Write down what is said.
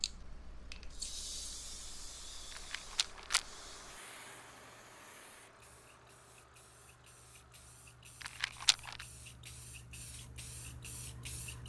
(no speech)